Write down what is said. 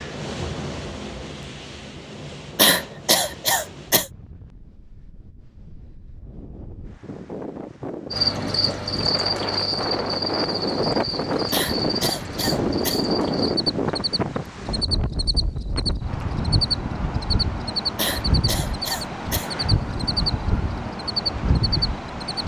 (no speech)